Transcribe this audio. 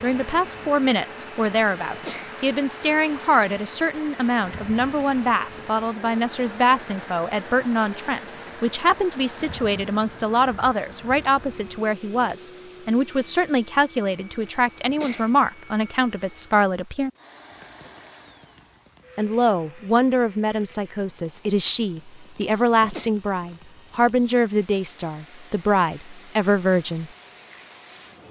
During the past 4 minutes, or thereabouts, he had been staring hard at a certain amount of No. 1 Bass bottled by Messrs. Bass & Co. at Burton-on-Trent, which happened to be situated amongst a lot of others right opposite to where he was, and which was certainly calculated to attract anyone's remark on account of its scarlet appearance. And lo, wonder of metempsychosis, it is she, the everlasting bride, harbinger of the day-star, the bride, ever virgin.